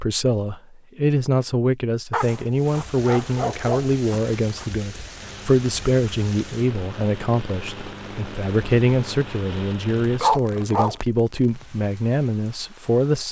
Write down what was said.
Priscilla, it is not so wicked as to thank anyone for waging a cowardly war against the good, for disparaging the able and accomplished, and fabricating and circulating injurious stories against people too magnanimous for the